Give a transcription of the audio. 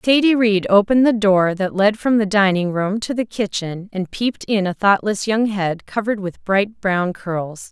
Katie Reed opened the door that led from the dining room to the kitchen and peeped in a thoughtless young head covered with bright brown curls.